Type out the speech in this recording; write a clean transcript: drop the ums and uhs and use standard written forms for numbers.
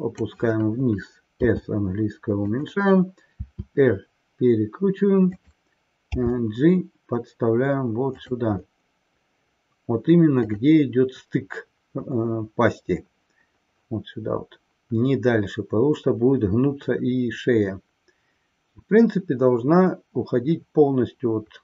опускаем вниз, S английское уменьшаем, R перекручиваем, G подставляем вот сюда. Вот именно где идет стык пасти. Вот сюда вот. Не дальше, потому что будет гнуться и шея. В принципе, должна уходить полностью вот